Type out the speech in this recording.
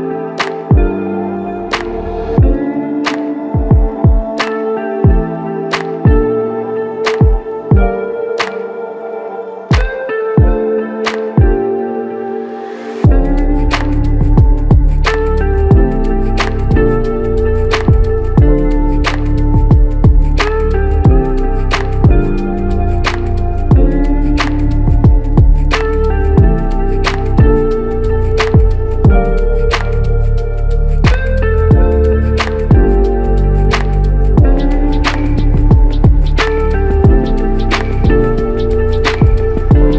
(no speech)